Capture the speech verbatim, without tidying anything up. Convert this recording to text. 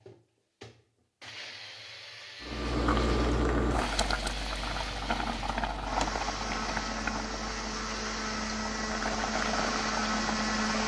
(no speech)